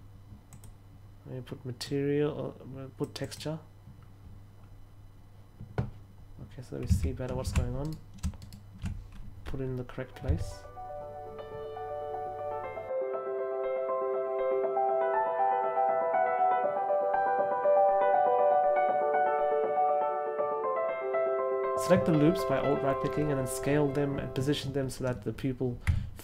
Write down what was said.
I'm going to put material, I'm going to put texture. Okay, so we see better what's going on. Put it in the correct place. Select the loops by alt right clicking and then scale them and position them so that the pupil